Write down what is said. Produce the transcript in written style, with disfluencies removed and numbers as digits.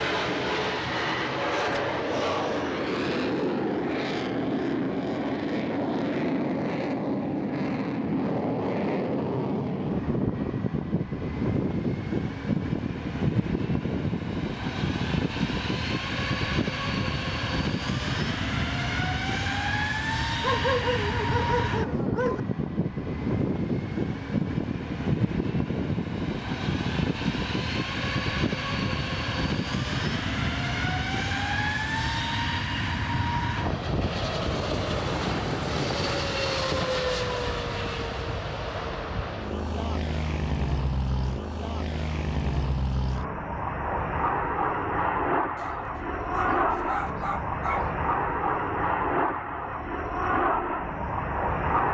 (no speech)